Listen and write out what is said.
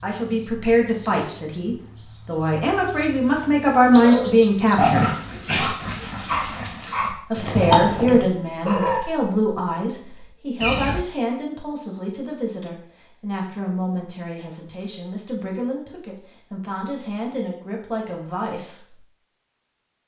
"I shall be prepared to fight," said he, "though I am afraid we must make up our minds to being captured." A fair, bearded man with pale blue eyes, he held out his hand impulsively to the visitor, and after a momentary hesitation Mr. Briggerland took it and found his hand in a grip like a vice.